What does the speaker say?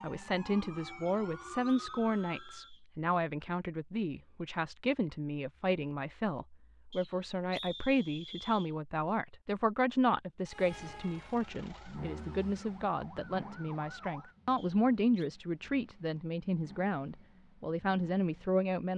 I was sent into this war with 70 knights, and now I have encountered with thee, which hast given to me of fighting my fill. Wherefore, Sir Knight, I pray thee to tell me what thou art. Therefore grudge not if this grace is to me fortuned. It is the goodness of God that lent to me my strength. It was more dangerous to retreat than to maintain his ground, while he found his enemy throwing out men